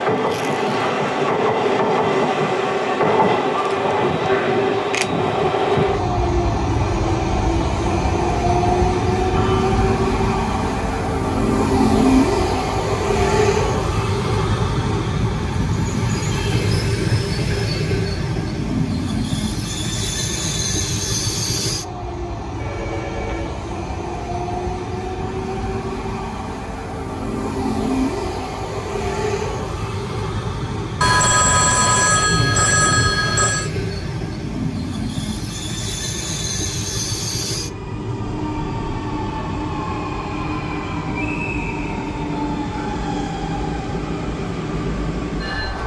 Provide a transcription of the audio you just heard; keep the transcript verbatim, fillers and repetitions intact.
(no speech)